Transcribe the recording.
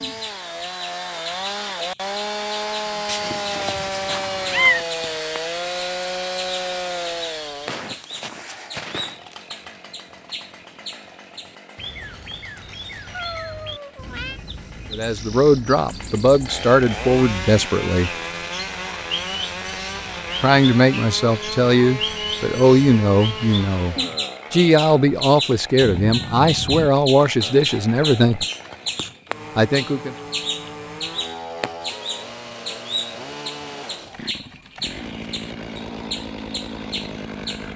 But as the road dropped, the bug started forward desperately. Trying to make myself tell you, but oh, you know. Gee, I'll be awfully scared of him. I swear I'll wash his dishes and everything. I think we can...